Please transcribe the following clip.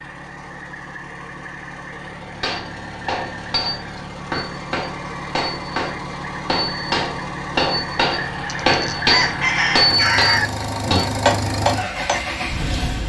(no speech)